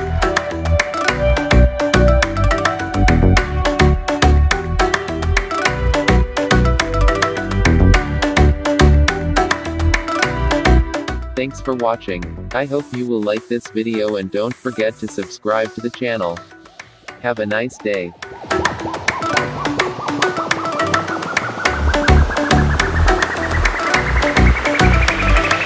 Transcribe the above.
Thanks for watching. I hope you will like this video and don't forget to subscribe to the channel. Have a nice day.